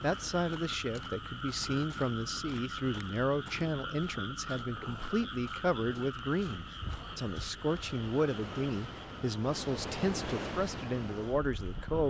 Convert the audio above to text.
That side of the ship that could be seen from the sea through the narrow channel entrance had been completely covered with green. On the scorching wood of the dinghy, his muscles tensed to thrust it into the waters of the cove.